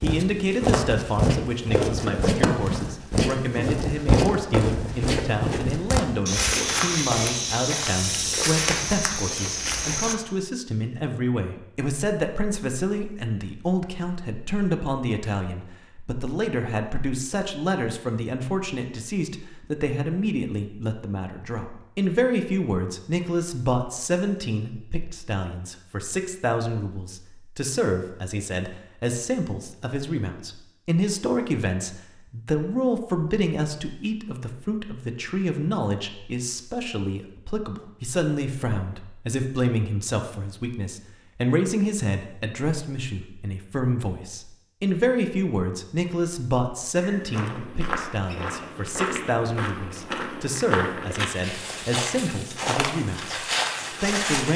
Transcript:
He indicated the stud farms at which Nicholas might procure horses, and recommended to him a horse dealer in the town and a landowner 15 miles out of town who had the best horses, and promised to assist him in every way. It was said that Prince Vasily and the old count had turned upon the Italian, but the latter had produced such letters from the unfortunate deceased that they had immediately let the matter drop. In very few words, Nicholas bought 17 picked stallions for 6,000 rubles, to serve, as he said, as samples of his remounts. In historic events, the rule forbidding us to eat of the fruit of the tree of knowledge is specially applicable. He suddenly frowned, as if blaming himself for his weakness, and raising his head, addressed Michaud in a firm voice. In very few words, Nicholas bought 17 picked stallions for 6,000 rubles, to serve, as he said, as samples of his remounts. Thanks to